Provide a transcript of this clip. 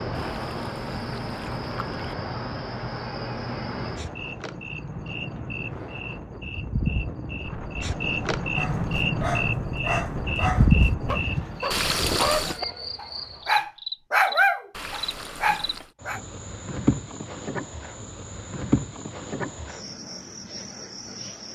(no speech)